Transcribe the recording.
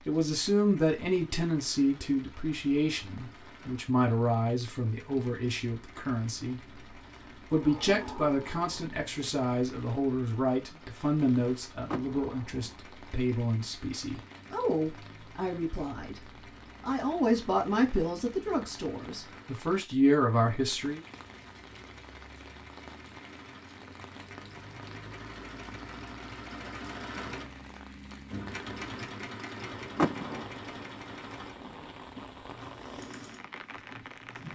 It was assumed that any tendency to depreciation, which might arise from the overissue of the currency, would be checked by the constant exercise of the holder's right to fund the notes at liberal interest payable in specie. "Oh," I replied, "I always bought my pills at the drugstores." The first year of our history